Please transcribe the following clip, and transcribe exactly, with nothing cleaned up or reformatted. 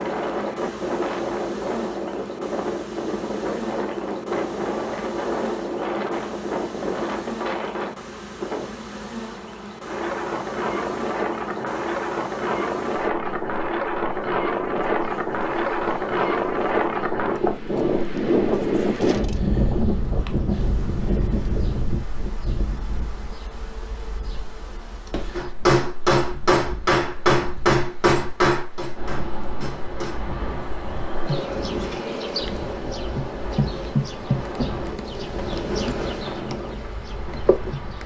(no speech)